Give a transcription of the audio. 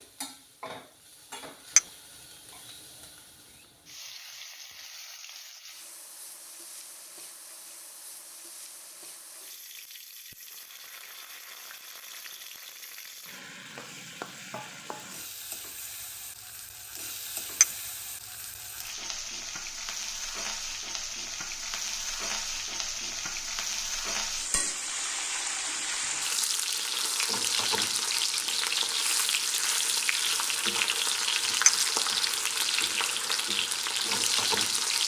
(no speech)